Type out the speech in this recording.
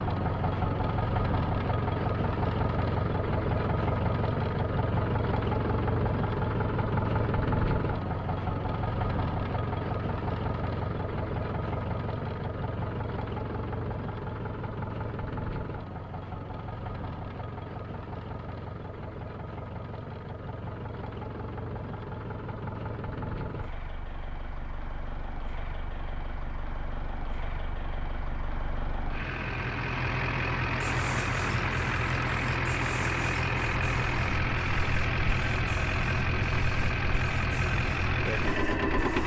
Good.